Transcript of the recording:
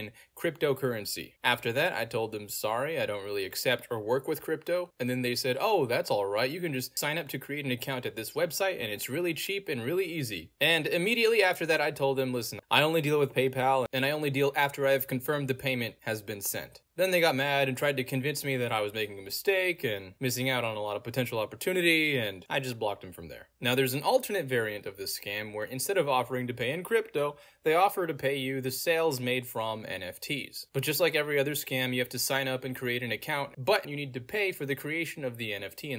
cryptocurrency. After that, I told them, sorry, I don't really accept or work with crypto. And then they said, oh, that's all right. You can just sign up to create an account at this website and it's really cheap and really easy. And immediately after that, I told them, listen, I only deal with PayPal and I only deal after I've confirmed the payment has been sent. Then they got mad and tried to convince me that I was making a mistake and missing out on a lot of potential opportunity, and I just blocked them from there. Now there's an alternate variant of this scam where instead of offering to pay in crypto, they offer to pay you the sales made from NFTs. But just like every other scam, you have to sign up and create an account, but you need to pay for the creation of the NFT